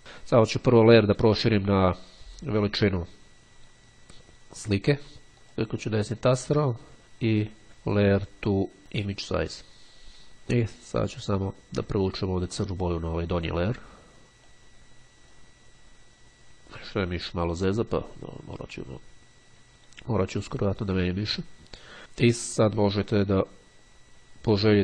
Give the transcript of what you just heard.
Samo ću prvo layer da proširim na veličinu slike. Kliknut ću desni tasterom i layer to image size. I sada ću samo da prevučem ovdje crnu boju na ovaj donji layer. Što je miš malo zeza, pa morat ću uskoro da menjam više. I sad možete da poželjete